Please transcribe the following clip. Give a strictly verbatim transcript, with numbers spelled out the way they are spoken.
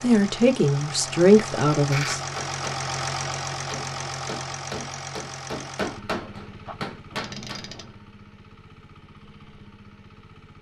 They are taking our strength out of us.